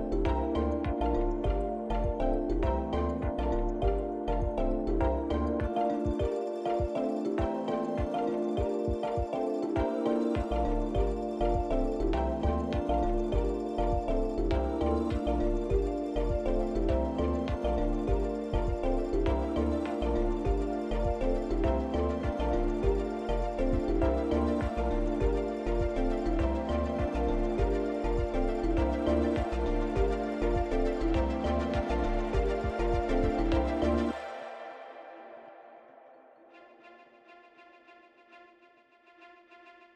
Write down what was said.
(no speech)